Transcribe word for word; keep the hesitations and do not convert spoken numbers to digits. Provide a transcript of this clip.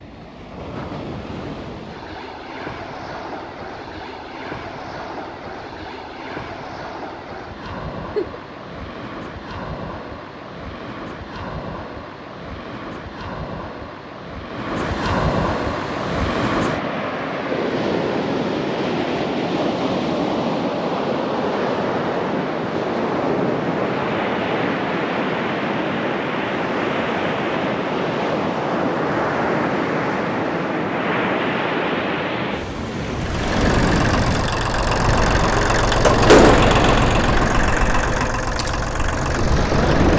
(no speech)